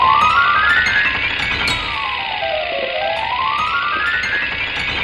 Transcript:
(no speech)